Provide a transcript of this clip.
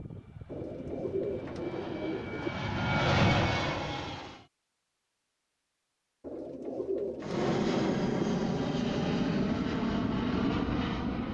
(no speech)